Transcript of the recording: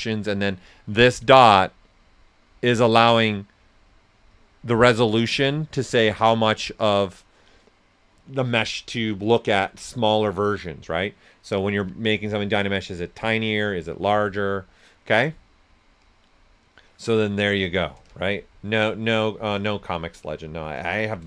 and then this dot is allowing the resolution to say how much of the mesh to look at smaller versions, right? So when you're making something Dynamesh, is it tinier? Is it larger? Okay. So then there you go, right? No comics legend. No, I have